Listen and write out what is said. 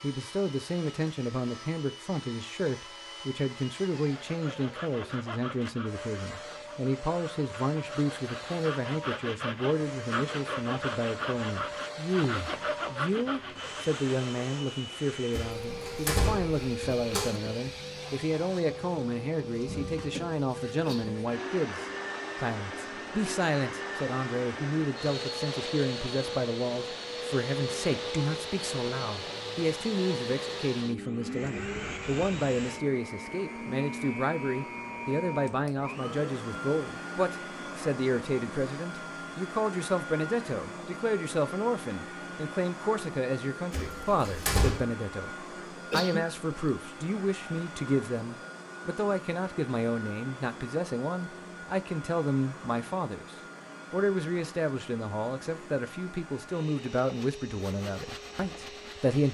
He bestowed the same attention upon the cambric front of his shirt, which had considerably changed in color since his entrance into the prison, and he polished his varnished boots with a corner of a handkerchief embroidered with initials surmounted by a coronet. You? Said the young man, looking fearfully around him. He's a fine-looking fellow, said another. If he had only a comb and hair grease, he'd take the shine off the gentleman in white goods. Silence. Be silent, said Andre, who knew the delicate sense of hearing possessed by the walls. For heaven's sake, do not speak so loud. He has two means of extricating me from this dilemma. The one by a mysterious escape, managed through bribery, the other by buying off my judges with gold. What? Said the irritated president. You called yourself Benedetto, declared yourself an orphan, and claimed Corsica as your country. Father, said Benedetto, I am asked for proofs. Do you wish me to give them? But though I cannot give my own name, not possessing one, I can tell them my father's. Order was re-established in the hall, except that a few people still moved about and whispered to one another. Right, that he